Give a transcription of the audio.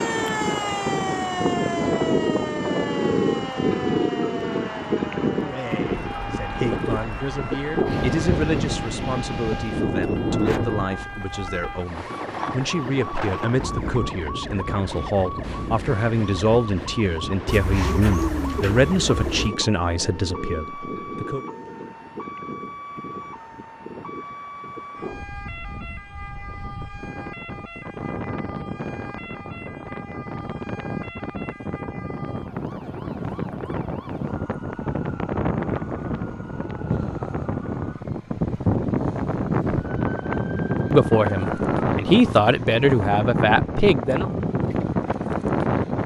It is a religious responsibility for them to live the life which is their own. When she reappeared amidst the courtiers in the council hall, after having dissolved in tears in Thierry's room, the redness of her cheeks and eyes had disappeared. Before him, and he thought it better to have a fat pig than a